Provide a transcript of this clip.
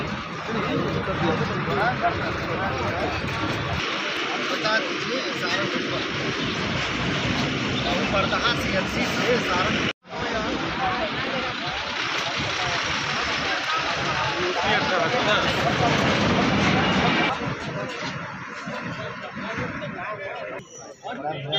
(no speech)